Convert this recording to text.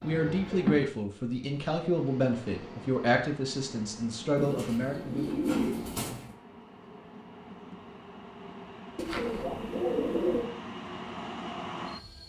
We are deeply grateful for the incalculable benefit of your active assistance in the struggle of American...